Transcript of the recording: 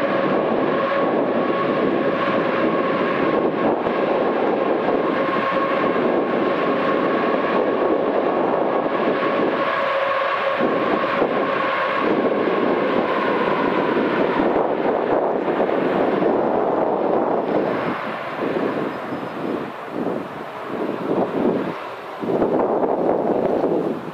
(no speech)